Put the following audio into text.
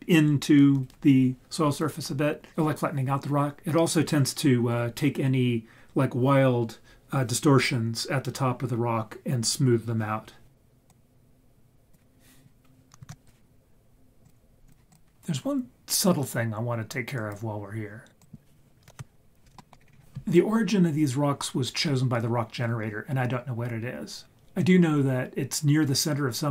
into the soil surface a bit, like flattening out the rock. It also tends to take any like wild distortions at the top of the rock and smooth them out. There's one subtle thing I want to take care of while we're here. The origin of these rocks was chosen by the rock generator, and I don't know what it is. I do know that it's near the center of some